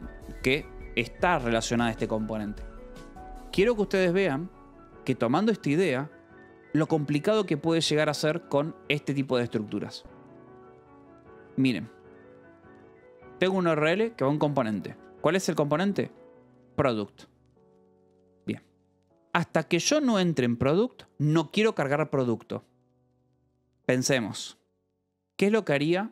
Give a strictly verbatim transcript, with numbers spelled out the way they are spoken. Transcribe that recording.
que está relacionada a este componente. Quiero que ustedes vean que tomando esta idea, lo complicado que puede llegar a ser con este tipo de estructuras. Miren, tengo un U R L que va a un componente. ¿Cuál es el componente? Product. Bien. Hasta que yo no entre en product, no quiero cargar producto. Pensemos. ¿Qué es lo que haría